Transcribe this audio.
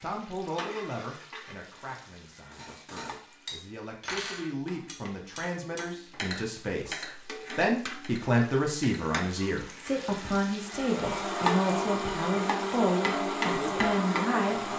Tom pulled over the lever, and a crackling sound was heard as the electricity leaped from the transmitters into space. Then he clamped the receiver on his ear. Sit upon his table and also powerful and stand high